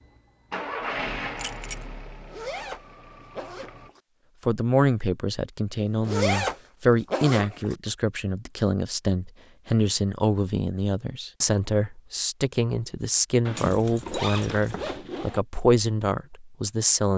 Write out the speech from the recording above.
For the morning papers had contained only a very inaccurate description of the killing of Stent, Henderson, Ogilvy, and the others. Center, sticking into the skin of our old planet Earth like a poisoned dart, was this cylinder.